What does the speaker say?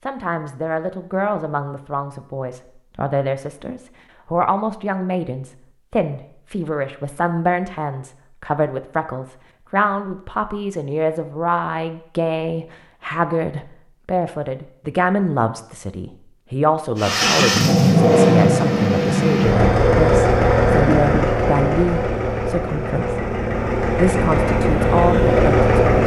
Sometimes there are little girls among the throngs of boys, are they their sisters, who are almost young maidens, thin, feverish, with sunburnt hands, covered with freckles, crowned with poppies and ears of rye, gay, haggard, barefooted. The gamin loves the city. He also loves college, since he has something of the savior of this circumference. This constitutes all the